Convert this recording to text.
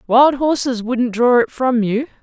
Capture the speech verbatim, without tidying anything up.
Wild horses wouldn't draw it from you.